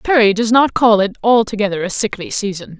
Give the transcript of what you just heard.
Perry does not call it altogether a sickly season.